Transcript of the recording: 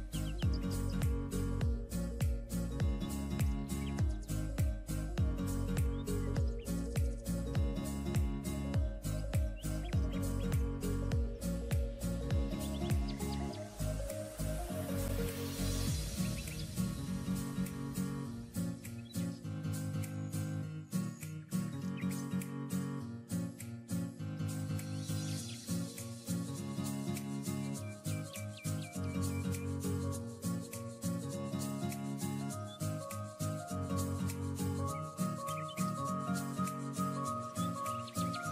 (no speech)